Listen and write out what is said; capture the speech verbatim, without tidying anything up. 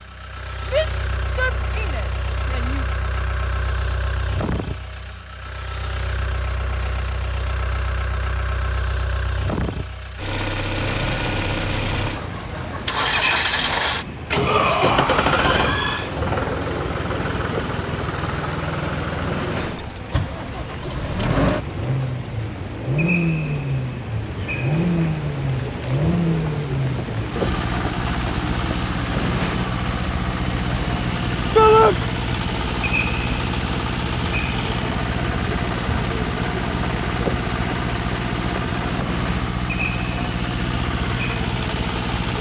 Mister Penis, can you...